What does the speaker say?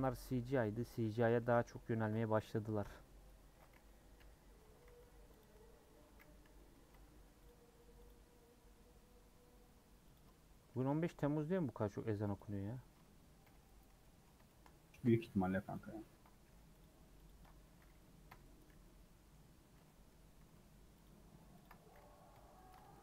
Bunlar CGI'di. CGI'ye daha çok yönelmeye başladılar. Bugün 15 Temmuz diye mi bu kadar çok ezan okunuyor ya? Büyük ihtimalle kanka ya.